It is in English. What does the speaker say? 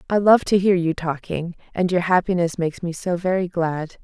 I love to hear you talking, and your happiness makes me so very glad.